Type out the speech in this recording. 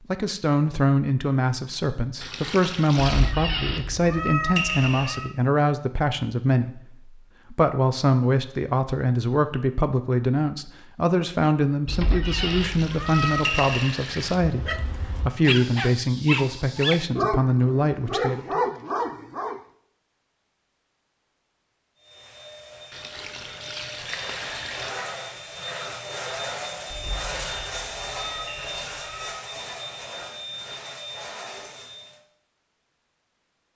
Like a stone thrown into a mass of serpents, the first memoir on property excited intense animosity and aroused the passions of many. But while some wished the author and his work to be publicly denounced, others found in them simply the solution of the fundamental problems of society, a few even basing evil speculations upon the new light which they had.